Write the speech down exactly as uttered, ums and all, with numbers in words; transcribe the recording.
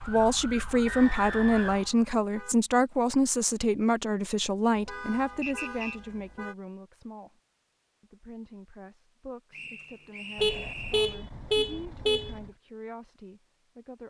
The walls should be free from pattern and light and color, since dark walls necessitate much artificial light and have the disadvantage of making a room look small. The printing press, books, except in the hands of the scholar, continue to be a kind of curiosity, like other